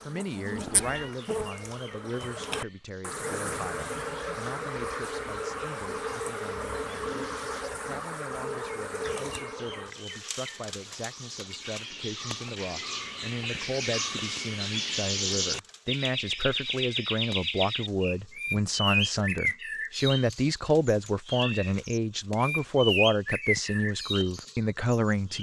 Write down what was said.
For many years, the writer lived upon one of the river's tributaries of the Ohio, and often made trips by steamboat up and down the Ohio River. Traveling along this river, the close observer will be struck by the exactness of the stratifications in the rocks, and in the coal beds to be seen on each side of the river. They match as perfectly as the grain of a block of wood when sawn asunder, showing that these coal beds were formed at an age long before the water cut this sinuous groove in the coloring to